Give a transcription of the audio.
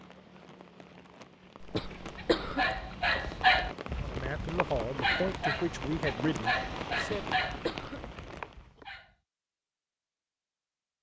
On a map in the hall, the point to which we had ridden said